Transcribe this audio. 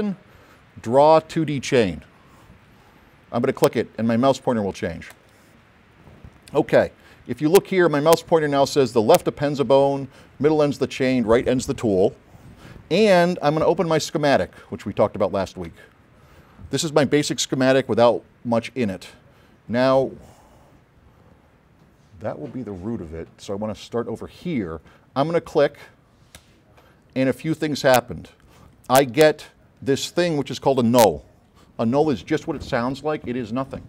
draw 2D chain. I'm going to click it and my mouse pointer will change. Okay, if you look here, my mouse pointer now says the left appends a bone, middle end's the chain, right end's the tool. And I'm going to open my schematic, which we talked about last week. This is my basic schematic without much in it. Now, that will be the root of it, so I want to start over here. I'm going to click, and a few things happened. I get this thing which is called a null. A null is just what it sounds like. It is nothing.